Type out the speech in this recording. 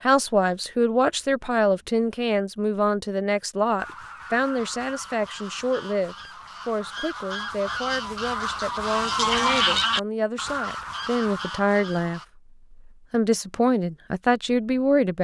Housewives, who had watched their pile of tin cans move on to the next lot, found their satisfaction short-lived, for as quickly they acquired the rubbish that belonged to their neighbor on the other side. Then, with a tired laugh, "I'm disappointed. I thought you would be worried about